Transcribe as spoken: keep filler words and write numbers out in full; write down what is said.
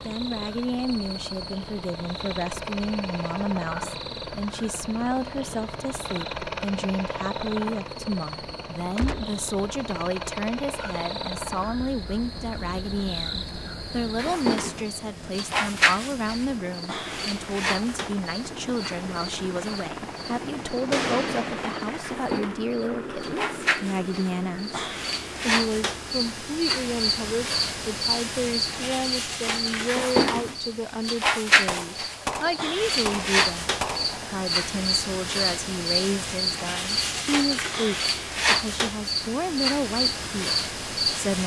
Then Raggedy Ann knew she had been forgiven for rescuing her Mama Mouse, and she smiled herself to sleep and dreamed happily of tomorrow. Then the soldier dolly turned his head and solemnly winked at Raggedy Ann. Their little mistress had placed them all around the room and told them to be nice children while she was away. "Have you told the folks up at the house about your dear little kittens?" Raggedy Ann asked. He was completely uncovered. The Tide Fairies swam with them way out to the Undertow Fairies. "I can easily do that," cried the tin soldier as he raised his gun. "She is eight because she has four little white feet," said